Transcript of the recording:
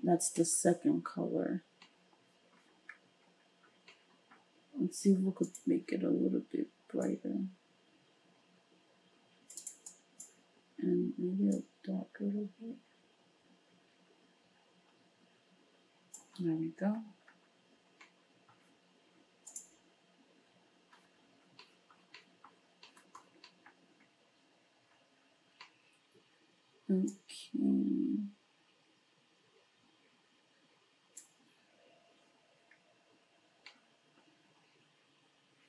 That's the second color. Let's see if we could make it a little bit brighter. And maybe a darker little bit. There we go. Okay.